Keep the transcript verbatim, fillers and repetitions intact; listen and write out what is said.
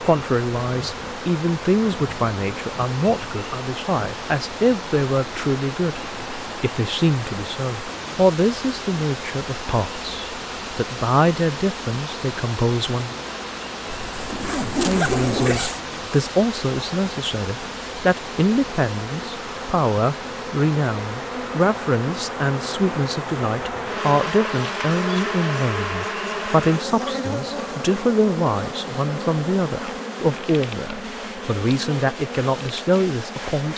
Contrariwise, even things which by nature are not good are desired as if they were truly good, if they seem to be so. For this is the nature of parts, that by their difference they compose one. For same reasons, this also is necessary, that independence, power, renown, reverence, and sweetness of delight are different only in name, but in substance differ their wise one from the other of all men, for the reason that it cannot bestow this upon